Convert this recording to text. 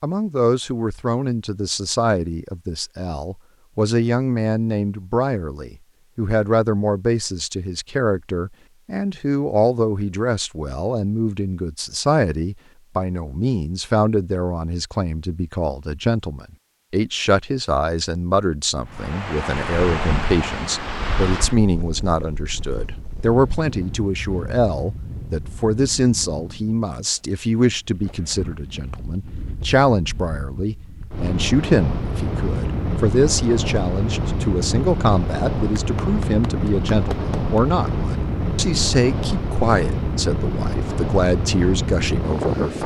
Among those who were thrown into the society of this L was a young man named Brierly, who had rather more basis to his character, and who, although he dressed well and moved in good society, by no means founded thereon his claim to be called a gentleman. H. shut his eyes and muttered something with an air of impatience, but its meaning was not understood. There were plenty to assure L that for this insult he must, if he wished to be considered a gentleman, challenge Brierly, and shoot him if he could. For this he is challenged to a single combat that is to prove him to be a gentleman, or not one. "For mercy's sake, keep quiet," said the wife, the glad tears gushing over her face.